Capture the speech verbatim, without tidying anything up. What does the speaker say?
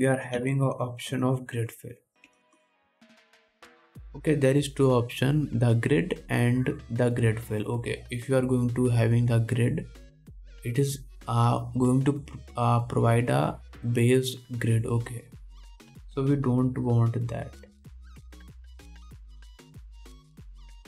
we are having an option of grid fill. Okay, there is two options, the grid and the grid fill. Okay, if you are going to having the grid, it is uh, going to uh, provide a base grid. Okay, so we don't want that.